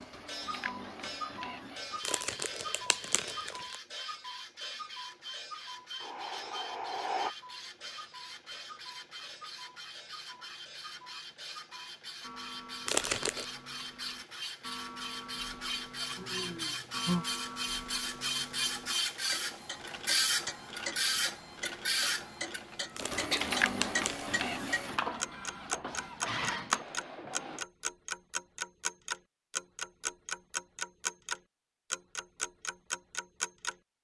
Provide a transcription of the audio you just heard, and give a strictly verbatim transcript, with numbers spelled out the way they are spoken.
(no speech)